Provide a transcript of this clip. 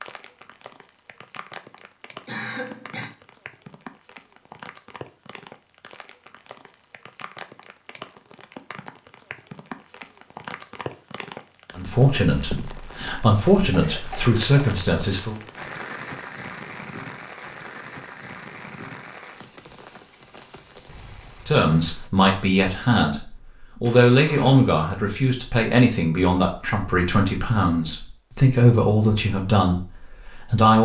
Unfortunate through circumstances for terms might be yet had, although Lady Ongar had refused to pay anything beyond that trumpery £20. Think over all that you have done, and I